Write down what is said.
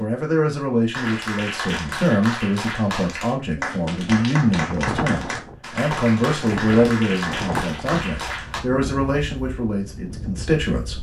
Wherever there is a relation which relates certain terms, there is a complex object formed of the union of those terms. And conversely, wherever there is a complex object, there is a relation which relates its constituents.